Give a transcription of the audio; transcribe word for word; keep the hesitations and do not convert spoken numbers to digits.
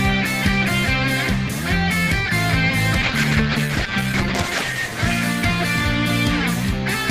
(no speech)